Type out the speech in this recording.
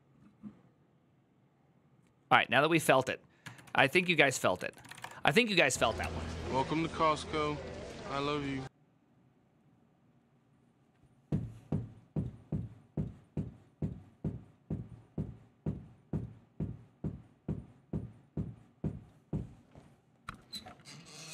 All right, now that we felt it, I think you guys felt it. I think you guys felt that one. Welcome to Costco. I love you.